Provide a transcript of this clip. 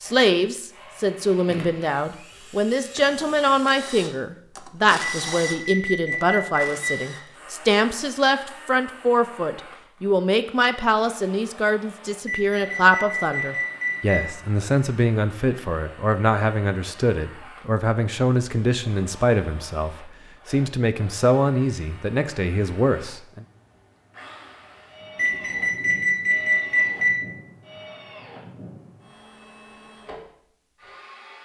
"Slaves," said Suleiman bin Daud, "when this gentleman on my finger," that was where the impudent butterfly was sitting, "stamps his left front forefoot, you will make my palace and these gardens disappear in a clap of thunder." Yes, in the sense of being unfit for it, or of not having understood it, or of having shown his condition in spite of himself, seems to make him so uneasy that next day he is worse.